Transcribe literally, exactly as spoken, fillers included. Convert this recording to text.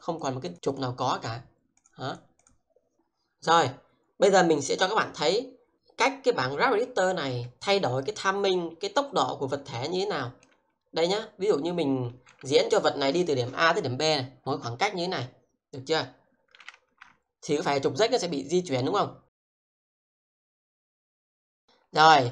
không còn một cái trục nào có cả. Đó. Rồi, bây giờ mình sẽ cho các bạn thấy cách cái bảng Graph Editor này thay đổi cái timing, cái tốc độ của vật thể như thế nào. Đây nhá, ví dụ như mình diễn cho vật này đi từ điểm A tới điểm B này, một khoảng cách như thế này, được chưa? Thì phải trục rách nó sẽ bị di chuyển đúng không? Rồi,